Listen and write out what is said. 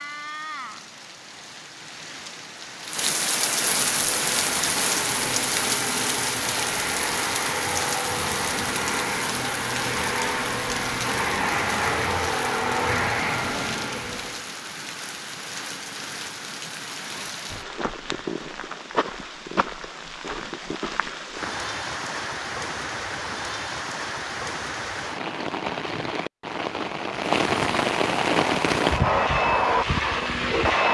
(no speech)